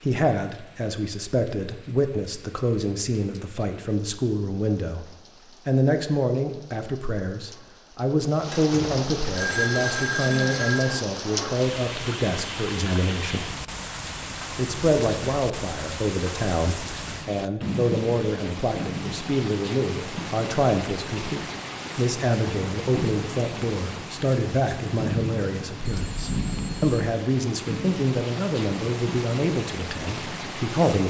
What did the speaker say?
He had, as we suspected, witnessed the closing scene of the fight from the schoolroom window, and the next morning, after prayers, I was not wholly unprepared when Master Conway and myself were called up to the desk for examination. It spread like wildfire over the town, and though the mortar and the placard were speedily removed, our triumph was complete. Miss Abigail, opening the front door, started back at my hilarious appearance. The member had reasons for thinking that another member would be unable to attend. He called him